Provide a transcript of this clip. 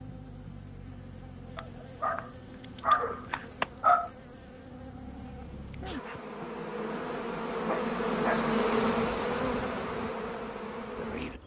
(no speech)